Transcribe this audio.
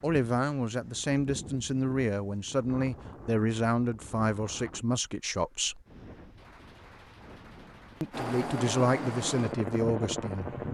Olivain was at the same distance in the rear when suddenly there resounded 5 or 6 musket shots. To dislike the vicinity of the Augustine.